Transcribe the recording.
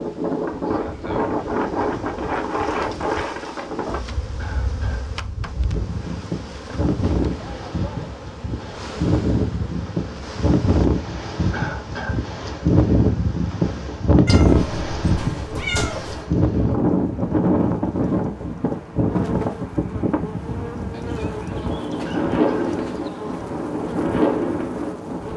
(no speech)